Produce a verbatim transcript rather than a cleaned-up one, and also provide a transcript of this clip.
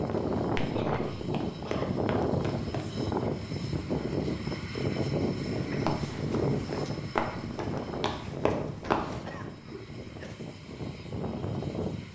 (no speech)